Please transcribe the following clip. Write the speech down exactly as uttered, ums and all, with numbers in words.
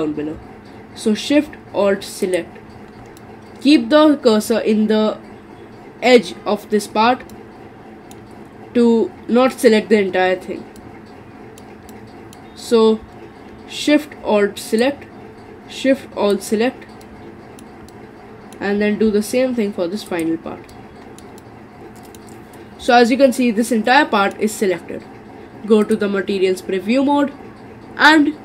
below. So Shift Alt select. Keep the cursor in the edge of this part to not select the entire thing. So Shift Alt select, Shift Alt select, and then do the same thing for this final part. So as you can see, this entire part is selected. Go to the materials preview mode and